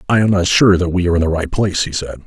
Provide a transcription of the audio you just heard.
"I am not sure that we are in the right place," he said.